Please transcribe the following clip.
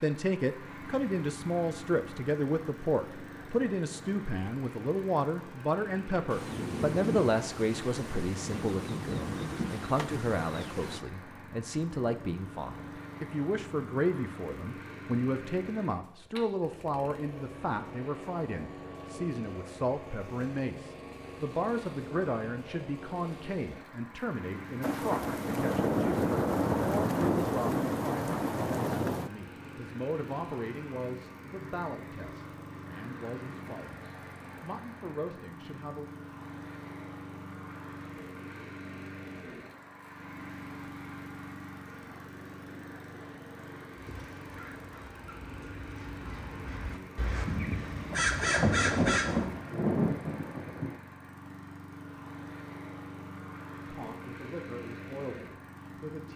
Then take it, cut it into small strips together with the pork. Put it in a stew pan with a little water, butter, and pepper. But nevertheless, Grace was a pretty, simple-looking girl, and clung to her ally closely, and seemed to like being fondled. If you wish for gravy for them, when you have taken them up, stir a little flour into the fat they were fried in. Season it with salt, pepper, and mace. The bars of the gridiron should be concave and terminate in a trough to catch the juices. His mode of operating was the ballot test, and was as follows. Mutton for roasting should have a... with the liquor is boiled with a